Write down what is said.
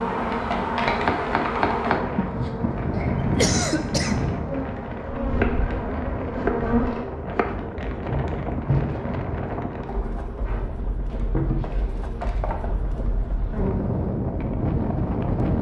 (no speech)